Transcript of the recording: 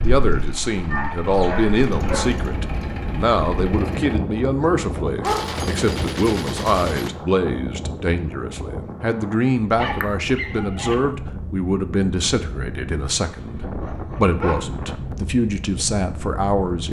The others, it seemed, had all been in on the secret, and now they would have kidded me unmercifully, except that Wilma's eyes blazed dangerously. Had the green back of our ship been observed, we would have been disintegrated in a second. But it wasn't. The fugitive sat for hours